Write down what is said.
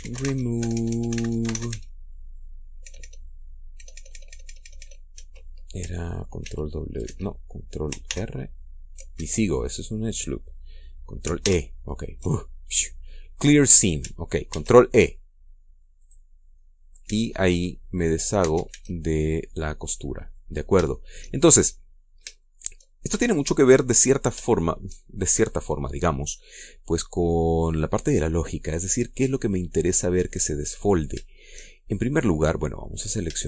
remove. Era control W, no, control R y sigo, eso es un edge loop. Control E, ok. Clear seam, ok, control E. Y ahí me deshago de la costura, ¿de acuerdo? Entonces, esto tiene mucho que ver de cierta forma, digamos, pues con la parte de la lógica, es decir, qué es lo que me interesa ver que se desfolde. En primer lugar, bueno, vamos a seleccionar